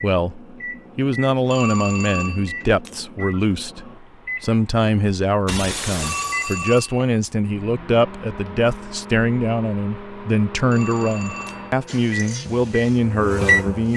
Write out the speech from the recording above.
Well, he was not alone among men whose depths were loosed. Sometime his hour might come. For just one instant he looked up at the death staring down on him, then turned to run. Half musing, Will Banion heard a ravine